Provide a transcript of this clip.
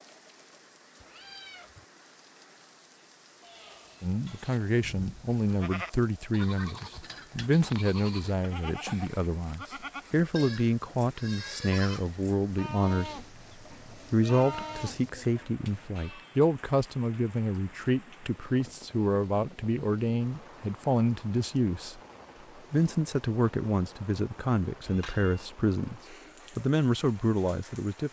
The congregation only numbered 33 members. Vincent had no desire that it should be otherwise. Fearful of being caught in the snare of worldly honors, he resolved to seek safety in flight. The old custom of giving a retreat to priests who were about to be ordained had fallen into disuse. Vincent set to work at once to visit the convicts in the Paris prisons, but the men were so brutalized that it was difficult